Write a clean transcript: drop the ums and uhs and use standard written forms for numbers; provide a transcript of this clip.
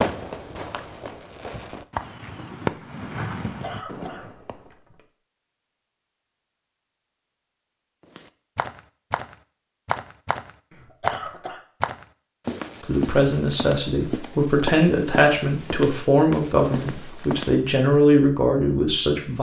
to the present necessity, or pretended attachment to a form of government which they generally regarded with such